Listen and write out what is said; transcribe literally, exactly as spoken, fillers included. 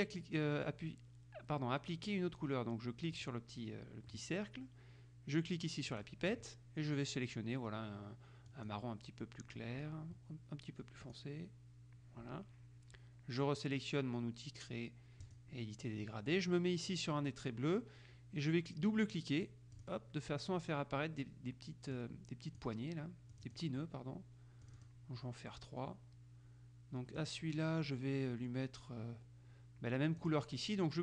euh, appuyer, pardon, appliquer une autre couleur. Donc je clique sur le petit, euh, le petit cercle, je clique ici sur la pipette et je vais sélectionner voilà, un, un marron un petit peu plus clair, un petit peu plus foncé. Voilà. Je resélectionne mon outil créer et éditer des dégradés. Je me mets ici sur un des traits bleus et je vais double-cliquer hop, de façon à faire apparaître des, des, petites, euh, des petites poignées, là, des petits nœuds, pardon. Donc, je vais en faire trois. Donc à celui-là, je vais lui mettre euh, ben, la même couleur qu'ici. Donc je